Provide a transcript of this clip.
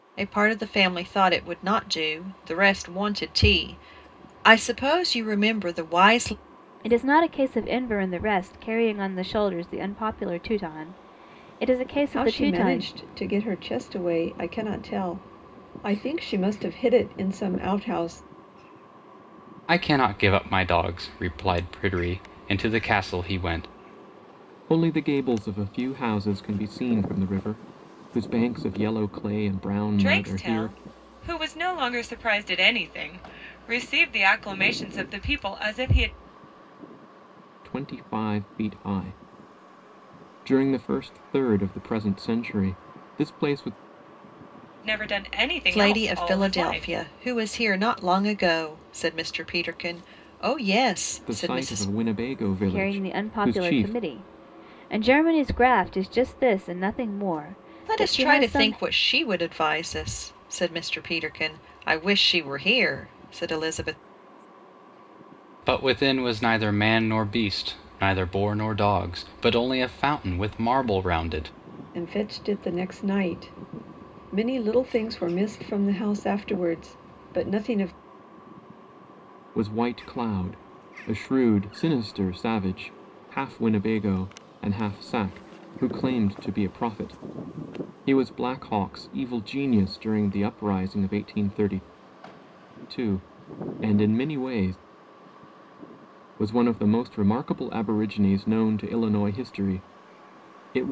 A part of the family thought it would not do. The rest wanted tea. I suppose you remember the wise... It is not a case of Enver and the rest carrying on the shoulders the unpopular Teuton. It is a case of the Teuton... How she managed to get her chest away, I cannot tell. I think she must have hid it in some outhouse. I cannot give up my dogs, replied Pryderi, and to the castle he went. Only the gables of a few houses can be seen from the river, whose banks of yellow clay and brown mud are here. Who was no longer surprised at anything, received the acclamations of the people as if he had 25 feet high. During the first third of the present century, this place was never done anything Lady of Philadelphia, who was here not long ago, said Mr. Peterkin. Oh, yes, said Mrs. The site of a Winnebago village, carrying the unpopular committee. And Germany's graft is just this and nothing more. Let us try to think what she would advise us, said Mr. Peterkin. I wish she were here, said Elizabeth. But within was neither man nor beast, neither boar nor dogs, but only a fountain with marble round it. And fetched it the next night. Many little things were missed from the house afterwards, but nothing of was White Cloud, a shrewd, sinister savage, half Winnebago and half Sac, who claimed to be a prophet. He was Black Hawk's evil genius during the uprising of 1832, and in many ways was one of the most remarkable aborigines known to Illinois history.